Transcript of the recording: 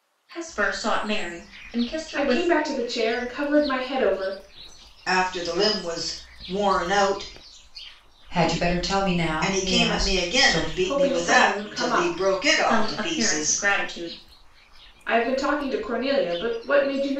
Hesper sought Mary and kissed her. I came back to the chair and covered my head over. After the limb was worn out. Had you better tell me now? And he came at me again and beat me with that until he broke it all to pieces. Gratitude. I've been talking to Cornelia, but what made you